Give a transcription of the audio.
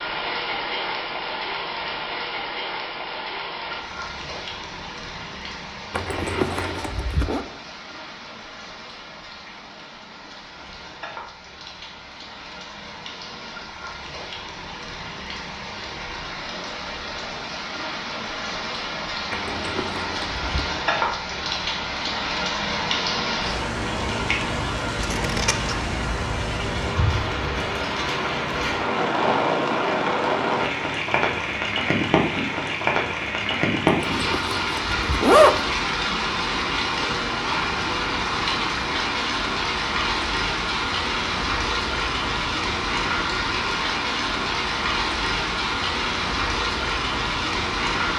(no speech)